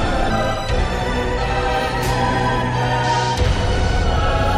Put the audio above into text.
(no speech)